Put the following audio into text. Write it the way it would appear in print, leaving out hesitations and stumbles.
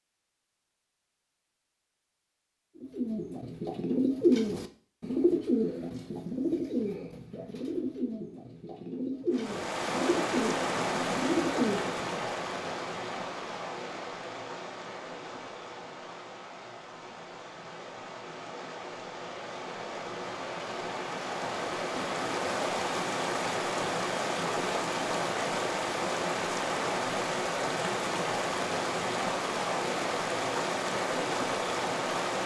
(no speech)